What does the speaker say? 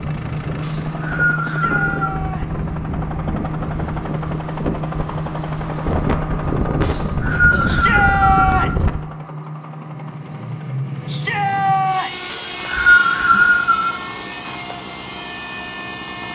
(no speech)